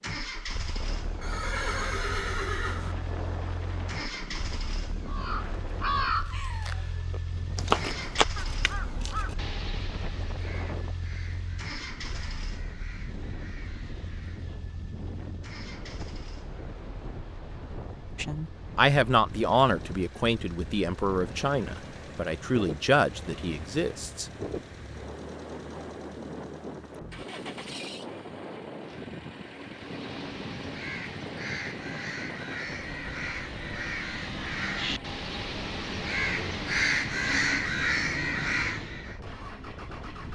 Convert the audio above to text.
I have not the honor to be acquainted with the Emperor of China, but I truly judge that he exists.